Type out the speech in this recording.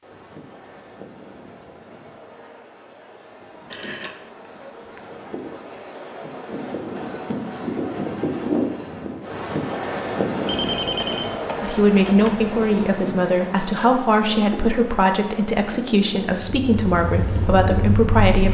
He would make no inquiry of his mother as to how far she had put her project into execution of speaking to Margaret about the impropriety of